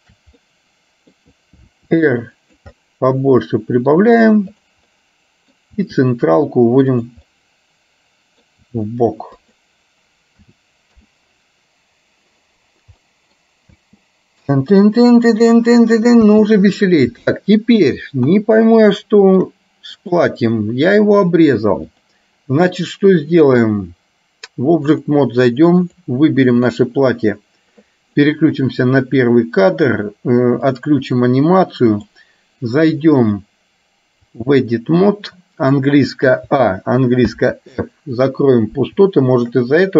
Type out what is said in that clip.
R побольше прибавляем. И централку уводим в бок. Ну, уже веселее. Так, теперь не пойму я, что с платьем. Я его обрезал. Значит, что сделаем? В Object Mode зайдем, выберем наше платье, переключимся на первый кадр, отключим анимацию, зайдем в Edit Mode, английское А, английское F, закроем пустоты, может из-за этого